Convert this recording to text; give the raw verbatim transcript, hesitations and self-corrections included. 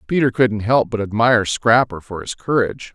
Peter couldn't help but admire Scrapper for his courage.